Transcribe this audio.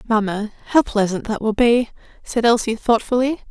"Mamma, how pleasant that will be," said Elsie thoughtfully.